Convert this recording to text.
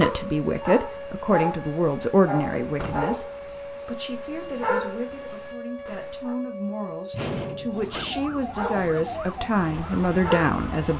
it to be wicked, according to the world's ordinary wickedness, but she feared that it was wicked according to that tone of morals to which she was desirous of tying her mother down as a